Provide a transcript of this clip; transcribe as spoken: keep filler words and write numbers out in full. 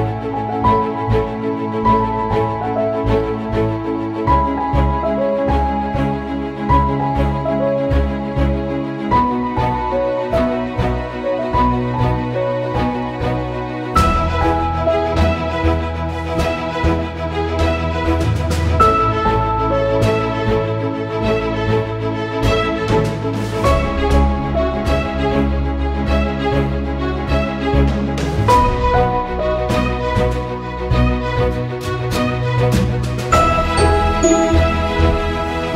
(no speech)